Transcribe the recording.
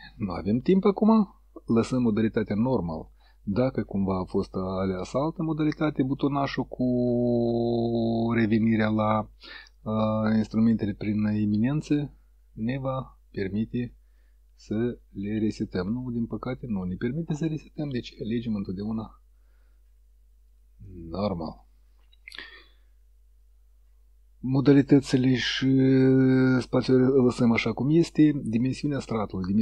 Nu avem timp acum? Lăsăm modalitatea normal. Dacă cumva a fost aleasă altă modalitate, butonașul cu revenirea la instrumentele prin eminență ne va permite să le resetăm. Nu, din păcate nu ne permite să resetăm, deci alegem întotdeauna normal. Modalitățile și spațiul lăsăm așa cum este. Dimensiunea stratului.